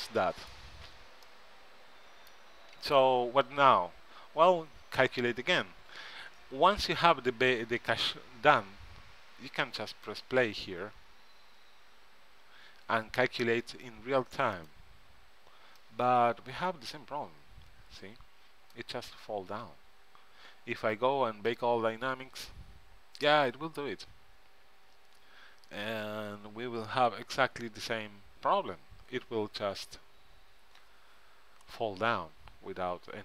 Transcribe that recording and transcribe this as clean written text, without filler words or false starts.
that. So what now? Well, calculate again. Once you have the cache done, you can just press play here and calculate in real time. But we have the same problem. See, it just falls down. If I go and bake all dynamics, yeah, it will do it, and we will have exactly the same problem. It will just fall down without any